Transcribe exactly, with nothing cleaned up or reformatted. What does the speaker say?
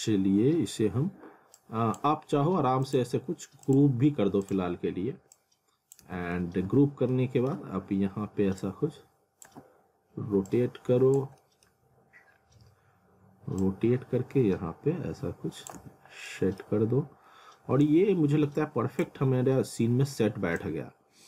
चलिए इसे हम आ, आप चाहो आराम से ऐसे कुछ ग्रुप भी कर दो फिलहाल के लिए। एंड ग्रुप करने के बाद आप यहाँ पे ऐसा कुछ रोटेट करो, रोटेट करके यहाँ पे ऐसा कुछ सेट कर दो और ये मुझे लगता है परफेक्ट हमारे सीन में सेट बैठ गया।